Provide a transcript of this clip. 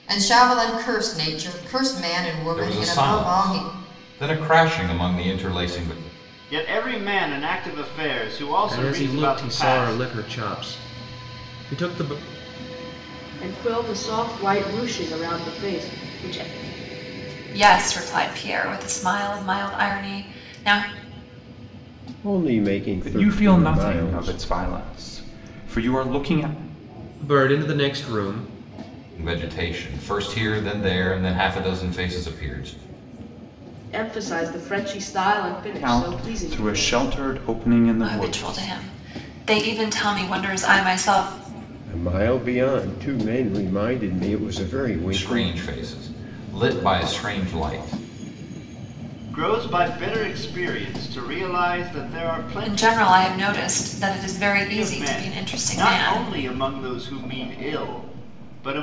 And Shyvalan cursed nature, cursed man and woman, and above all then a crashing among the interlacing. Yet every man in active affairs who also reads about the past. As he looked, he saw her lick her chops. He took the book and quilled a soft white ruching around the face, which... Yes, replied Pierre with a smile of mild irony. Now... Only making... You feel nothing of its violence, for you are looking at... Bird into the next room. Vegetation, first here, then there, and then half a dozen faces appeared. Emphasize the Frenchy style and finish so pleasing. Through a sheltered opening in the woods. Habitual to him. They even tell me wonders I myself... A mile beyond, two men reminded me it was a very winky... Strange faces, lit by a strange light. Grows by bitter experience to realize that there are plenty... In general, I have noticed that it is very easy to be an interesting man. Not only among those who mean ill,